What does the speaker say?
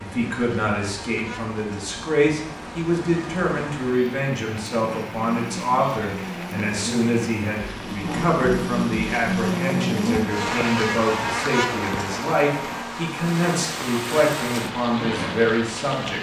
If he could not escape from the disgrace, he was determined to revenge himself upon its author, and as soon as he had recovered from the apprehensions entertained about the safety of his life, he commenced reflecting upon this very subject.